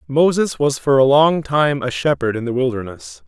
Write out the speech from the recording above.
Moses was for a long time a shepherd in the wilderness.